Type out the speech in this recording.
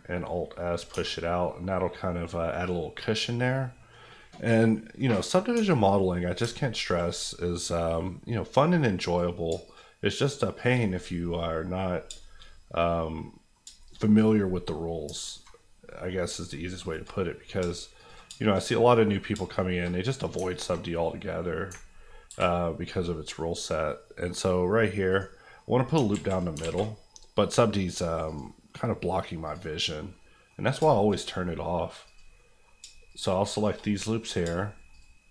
and Alt-S push it out, and that'll kind of add a little cushion there. And, you know, subdivision modeling, I just can't stress, is, you know, fun and enjoyable. It's just a pain if you are not familiar with the rules, I guess is the easiest way to put it, because, you know, I see a lot of new people coming in, they just avoid SubD altogether because of its rule set. And so right here, I want to put a loop down the middle, but SubD's kind of blocking my vision, and that's why I always turn it off. So I'll select these loops here,